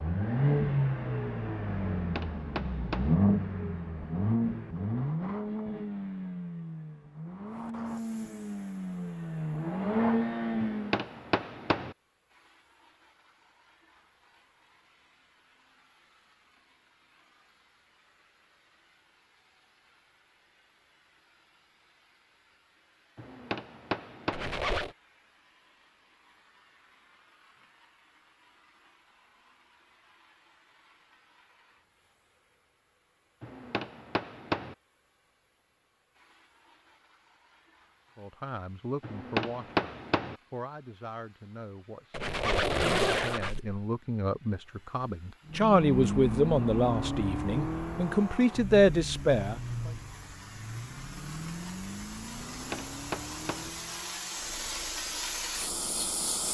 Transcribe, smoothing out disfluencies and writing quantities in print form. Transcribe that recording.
Times looking for Washburn, for I desired to know what success he had in looking up Mr. Cobbington. Charlie was with them on the last evening and completed their despair.